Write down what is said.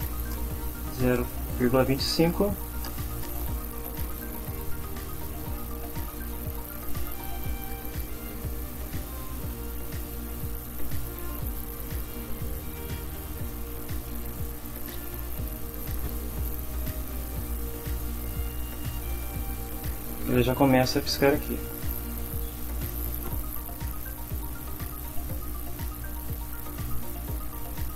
0,25. Ele já começa a piscar aqui.